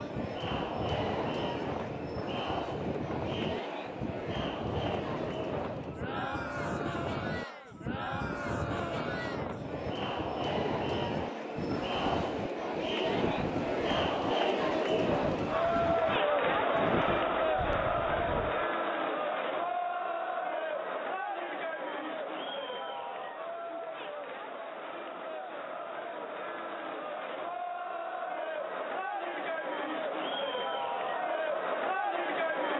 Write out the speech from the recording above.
(no speech)